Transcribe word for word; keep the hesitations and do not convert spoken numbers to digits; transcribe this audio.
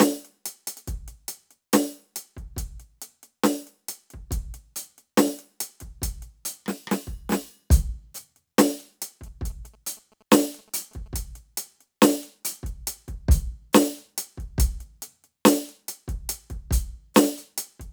(no speech)